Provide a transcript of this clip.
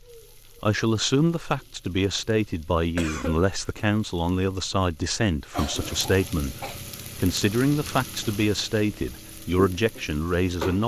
I shall assume the facts to be as stated by you unless the counsel on the other side dissent from such a statement. Considering the facts to be as stated, your objection raises a